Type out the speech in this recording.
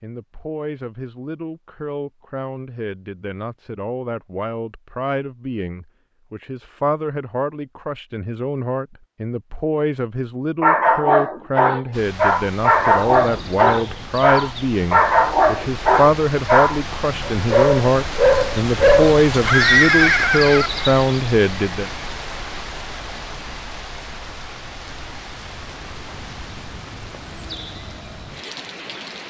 In the poise of his little curl–crowned head did there not sit all that wild pride of being which his father had hardly crushed in his own heart? In the poise of his little curl–crowned head did there not sit all that wild pride of being which his father had hardly crushed in his own heart? In the poise of his little curl–crowned head did there...